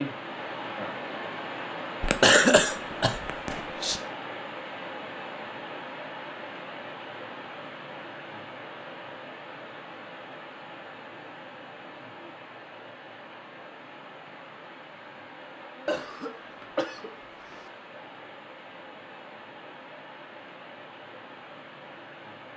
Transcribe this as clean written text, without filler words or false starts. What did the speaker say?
(no speech)